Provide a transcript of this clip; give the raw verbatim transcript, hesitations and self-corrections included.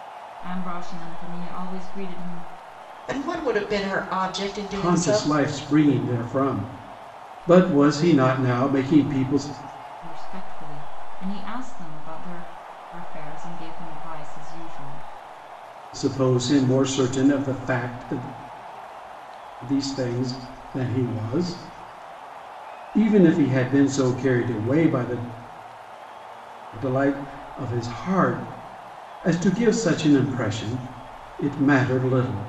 Ambrose and Anthony always greeted him. And what would have been her object in doing conscious so? Conscious life springing therefrom. But was he not now making people's... respectfully, and he asked them about their affairs and gave them advice as usual. Suppose him more certain of the fact of these things than he was? Even if he had been so carried away by the delight of his heart as to give such an impression, it mattered little.